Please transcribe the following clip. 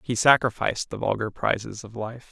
He sacrificed the vulgar prizes of life.